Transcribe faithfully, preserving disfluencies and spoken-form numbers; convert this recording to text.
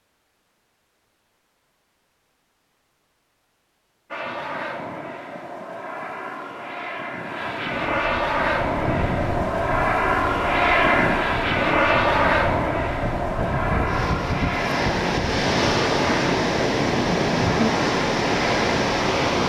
(no speech)